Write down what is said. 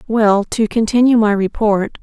Well, to continue my report,